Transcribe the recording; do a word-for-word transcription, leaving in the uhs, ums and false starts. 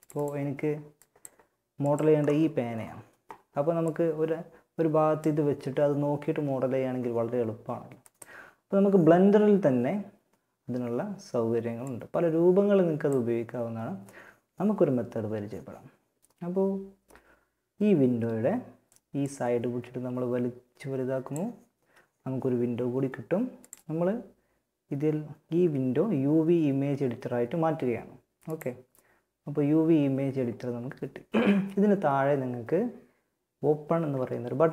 അപ്പോൾ എനിക്ക് മോഡൽ ചെയ്യേണ്ട ഈ പേനയാണ്. അപ്പോൾ നമുക്ക് ഒരു ഒരു ഭാഗത്ത് ഇത് വെച്ചിട്ട് അത് നോക്കിയിട്ട് മോഡൽ ചെയ്യുകയാണെങ്കിൽ വളരെ എളുപ്പമാണ്. അപ്പോൾ നമുക്ക് ബ്ലെൻഡറിൽ തന്നെ ഇതിനുള്ള സൗകര്യങ്ങളുണ്ട്. പല രൂപങ്ങൾ നിങ്ങൾക്കത് ഉപയോഗിക്കാവുന്നതാണ്. നമുക്കൊരു മെത്തേഡ് പരിചയപ്പെടാം. അപ്പോൾ ഈ വിൻഡോയുടെ ഈ സൈഡ് പിടിച്ചിട്ട് നമ്മൾ വലിച്ച് വലുതാക്കുന്നു. നമുക്കൊരു വിൻഡോ കൂടി കിട്ടും. നമ്മൾ ഇതിൽ ഈ വിൻഡോ യു വി ഇമേജ് എഡിറ്ററായിട്ട് മാറ്റുകയാണ്. ഓക്കെ, അപ്പോൾ യു വി ഇമേജ് എഡിറ്റർ നമുക്ക് കിട്ടി. ഇതിന് താഴെ നിങ്ങൾക്ക് ഓപ്പൺ എന്ന് പറയുന്നൊരു ബട്ടൺ